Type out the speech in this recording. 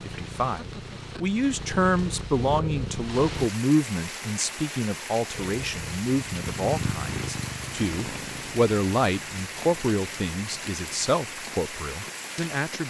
55. We use terms belonging to local movement in speaking of alteration and movement of all kinds. 2. Whether light in corporeal things is itself corporeal is an attribute